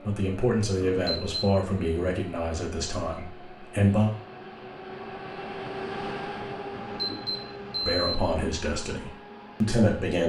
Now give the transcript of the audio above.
but the importance of the event was far from being recognized at this time. Enba, bear upon his destiny. Lieutenant began